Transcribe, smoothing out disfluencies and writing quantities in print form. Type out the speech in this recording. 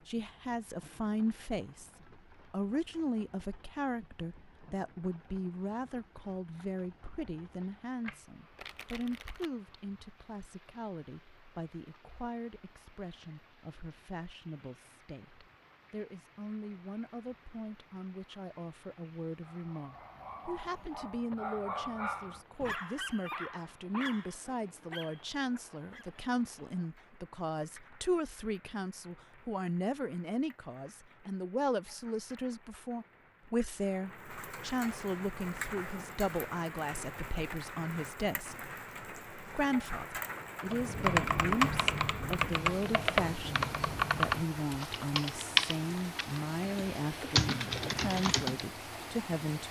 She has a fine face, originally of a character that would be rather called very pretty than handsome, but improved into classicality by the acquired expression of her fashionable state. There is only one other point on which I offer a word of remark. You happen to be in the Lord Chancellor's court this murky afternoon. Besides the Lord Chancellor, the counsel in the cause, 2 or 3 counsel who are never in any cause, and the well of solicitors before, with their Chancellor looking through his double eyeglass at the papers on his desk. Grandfather, it is but a glimpse of the world of fashion that we want on this same miry afternoon, translated to heaven